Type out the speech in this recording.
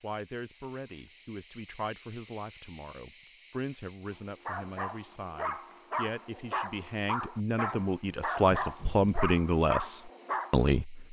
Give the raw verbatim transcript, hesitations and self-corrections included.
Why, there's Baretti, who is to be tried for his life tomorrow. Friends have risen up for him on every side. Yet, if he should be hanged, none of them will eat a slice of plum pudding the less.